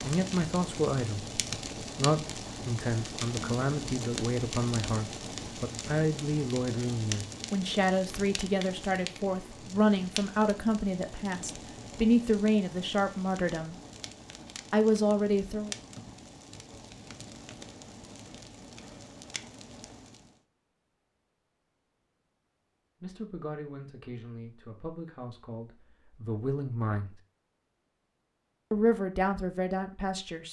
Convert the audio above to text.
and yet my thoughts were idle, not intent on the calamity that weighed upon my heart, but idly loitering near. When shadows three together started forth, running from out a company that passed, beneath the reign of the sharp martyrdom, I was already through. Mr. Peggotty went occasionally to a public house called The Willing Mind. A river down through verdant pastures,